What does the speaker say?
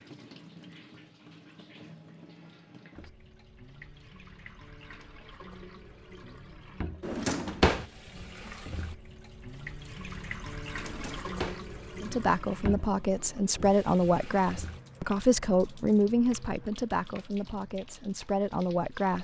Tobacco from the pockets and spread it on the wet grass. Took off his coat, removing his pipe and tobacco from the pockets and spread it on the wet grass.